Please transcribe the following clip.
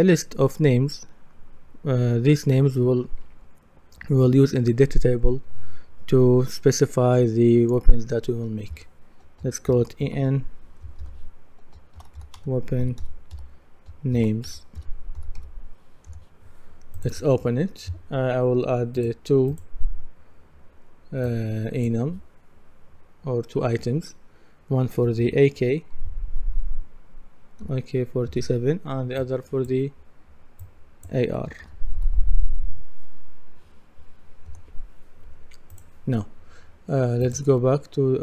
a list of names. These names we will use in the data table to specify the weapons that we will make. Let's call it en weapon names. Let's open it. I will add 2 enum or 2 items, one for the AK-47 and the other for the AR. Now let's go back to